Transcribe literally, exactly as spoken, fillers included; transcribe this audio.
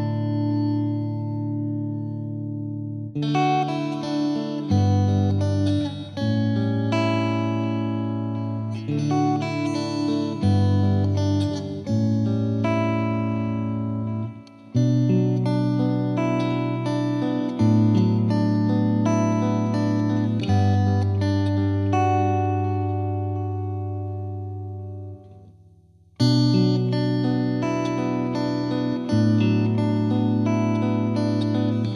(no speech)